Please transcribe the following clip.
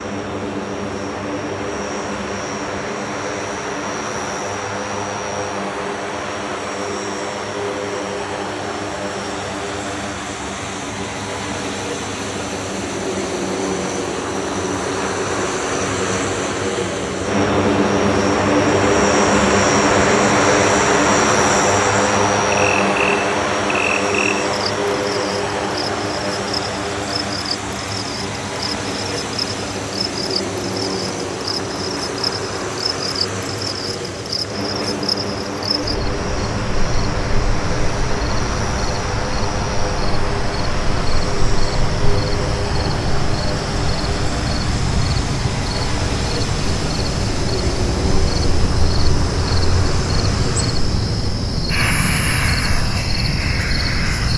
(no speech)